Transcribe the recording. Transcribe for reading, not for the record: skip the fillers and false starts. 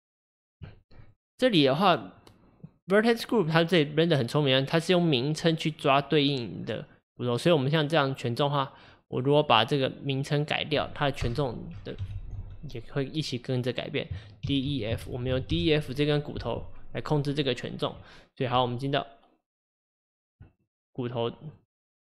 这里的话 Vertex Group 它这里 render 很聪明，它是用名称去抓对应的步骤，所以我们像这样权重的话，我如果把这个名称改掉，它的权重的也会一起跟着改变。DEF 我们用 DEF 这根骨头来控制这个权重，所以好，我们进到骨头